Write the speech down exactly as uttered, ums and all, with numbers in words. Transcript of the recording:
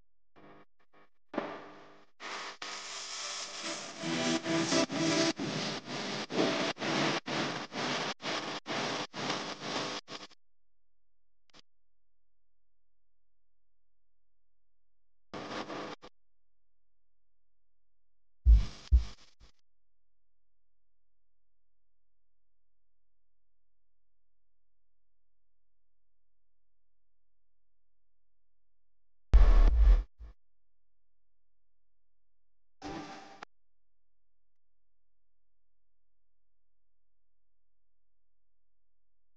(no speech)